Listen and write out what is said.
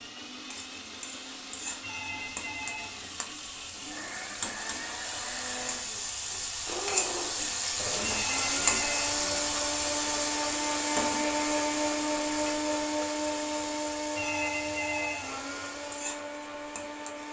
(no speech)